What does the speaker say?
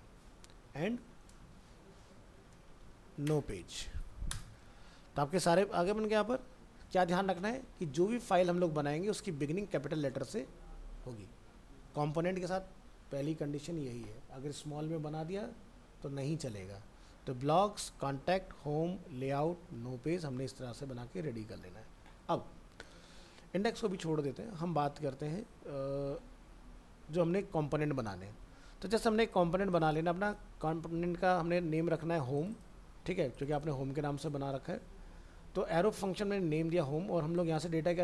And no page. तो आपके सारे आगे बन गए। यहाँ पर क्या ध्यान रखना है कि जो भी फाइल हम लोग बनाएंगे उसकी बिगिनिंग कैपिटल लेटर से होगी। कंपोनेंट के साथ पहली कंडीशन यही है, अगर स्मॉल में बना दिया तो नहीं चलेगा। तो blogs, contact, home, layout, no page हमने इस तरह से बना के रेडी कर लेना है। अब इंडेक्स को भी छोड़ देते हैं, हम बात करते हैं जो हमने कंपोनेंट बनाने हैं। तो जैसे हमने एक कंपोनेंट बना लेना, अपना कंपोनेंट का हमने नेम रखना है होम, ठीक है, क्योंकि आपने होम के नाम से बना रखा है। तो एरो फंक्शन में नेम दिया होम, और हम लोग यहाँ से डेटा क्या